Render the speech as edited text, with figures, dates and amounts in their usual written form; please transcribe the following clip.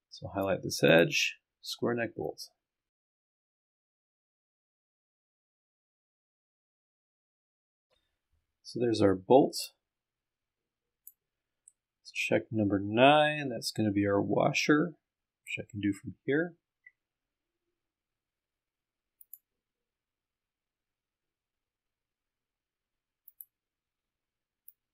So highlight this edge, square neck bolt. So there's our bolt. Let's check number 9. That's going to be our washer, which I can do from here.